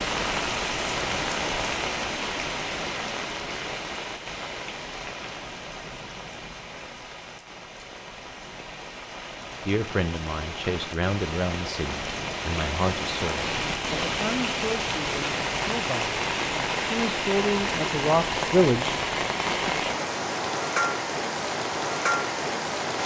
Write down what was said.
Dear friend of mine, chased round and round the city, and my heart is sore. While a tiny sorcerer named Snowball finished building at the rock village,